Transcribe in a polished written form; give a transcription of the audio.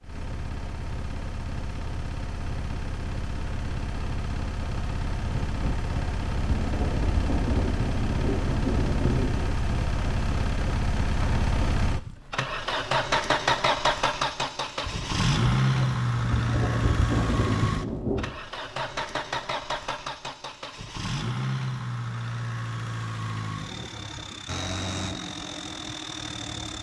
(no speech)